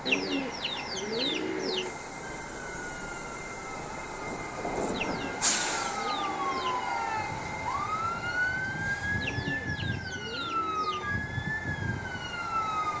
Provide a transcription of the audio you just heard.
(no speech)